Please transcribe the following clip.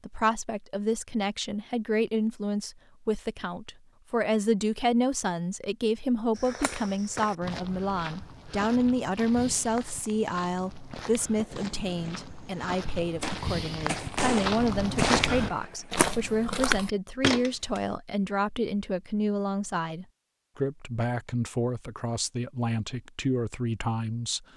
The prospect of this connection had great influence with the Count, for as the Duke had no sons, it gave him hope of becoming sovereign of Milan. Down in the uttermost South Sea Isle, this myth obtained, and I paid accordingly. Finally, one of them took his trade box, which represented 3 years' toil, and dropped it into a canoe alongside. Gripped back and forth across the Atlantic 2 or 3 times,